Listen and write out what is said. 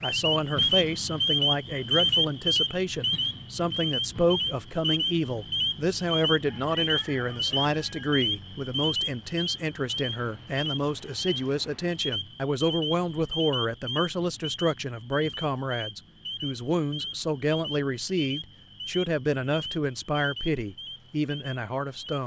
I saw in her face something like a dreadful anticipation, something that spoke of coming evil. This, however, did not interfere in the slightest degree with the most intense interest in her and the most assiduous attention. I was overwhelmed with horror at the merciless destruction of brave comrades, whose wounds, so gallantly received, should have been enough to inspire pity, even in a heart of stone.